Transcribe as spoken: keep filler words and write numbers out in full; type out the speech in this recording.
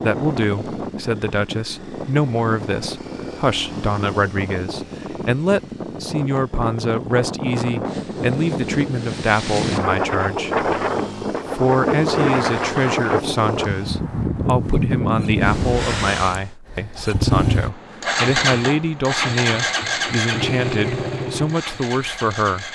"That will do," said the Duchess. "No more of this. Hush, Donna Rodriguez, and let Signor Panza rest easy, and leave the treatment of Dapple in my charge. For as he is a treasure of Sancho's, I'll put him on the apple of my eye," said Sancho. "And if my lady Dulcinea is enchanted, so much the worse for her.